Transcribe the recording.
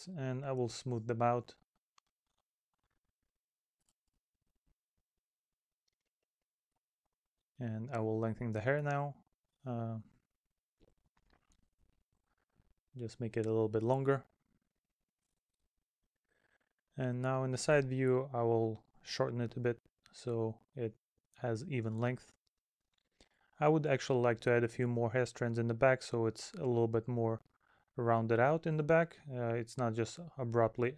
and I will smooth them out. And I will lengthen the hair now. Just make it a little bit longer. And now in the side view, I will shorten it a bit so it has even length. I would actually like to add a few more hair strands in the back so it's a little bit more rounded out in the back. It's not just abruptly